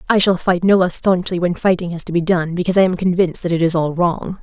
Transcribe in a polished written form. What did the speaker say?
I shall fight Nola staunchly when fighting has to be done, because I am convinced that it is all wrong.